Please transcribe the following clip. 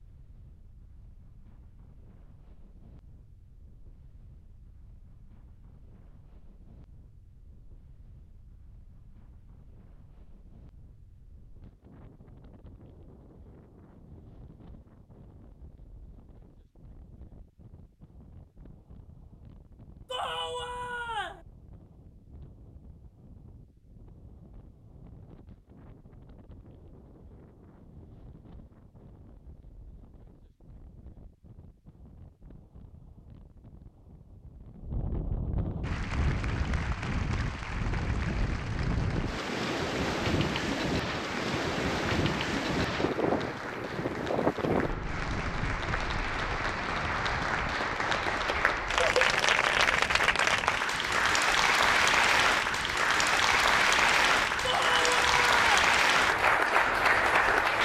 (no speech)